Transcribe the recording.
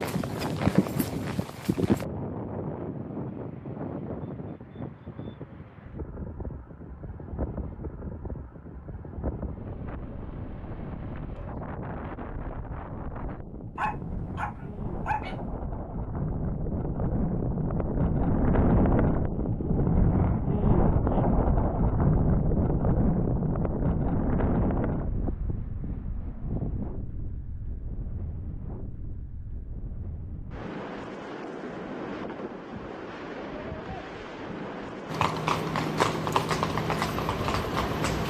(no speech)